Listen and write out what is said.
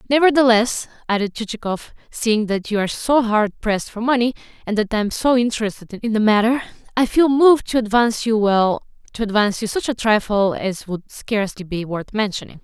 Nevertheless, added Chichikov, seeing that you are so hard-pressed for money and that I am so interested in the matter, I feel moved to advance you such a trifle as would scarcely be worth mentioning.